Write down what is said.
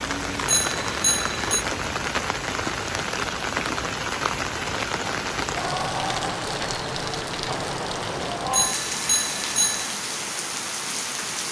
(no speech)